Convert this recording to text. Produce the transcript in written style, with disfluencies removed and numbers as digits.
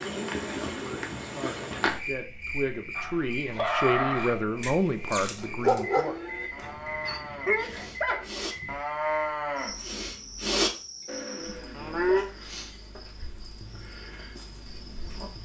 Dead twig of a tree in a shady, rather lonely part of the green forest.